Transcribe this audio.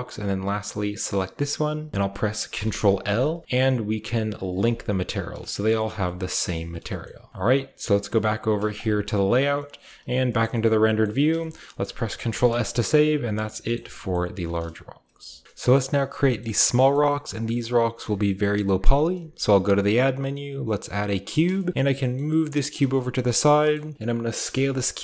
and then lastly select this one, and I'll press Ctrl L, and we can link the materials so they all have the same material. All right, so let's go back over here to the layout and back into the rendered view. Let's press Ctrl S to save, and that's it for the large rocks. So let's now create these small rocks, and these rocks will be very low poly. So I'll go to the add menu, let's add a cube, and I can move this cube over to the side, and I'm going to scale this cube